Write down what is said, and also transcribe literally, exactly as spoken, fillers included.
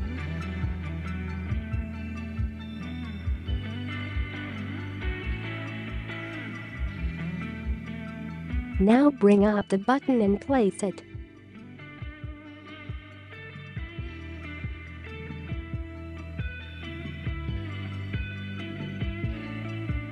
Now bring up the button and place it.